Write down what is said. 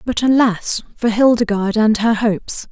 But alas for Hildegard and her hopes!